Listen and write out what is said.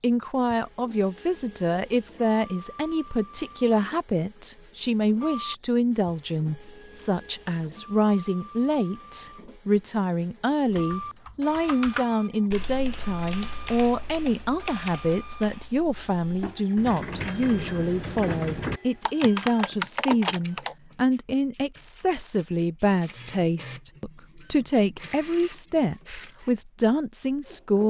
Inquire of your visitor if there is any particular habit she may wish to indulge in, such as rising late, retiring early, lying down in the daytime, or any other habit that your family do not usually follow. It is out of season and in excessively bad taste to take every step with dancing score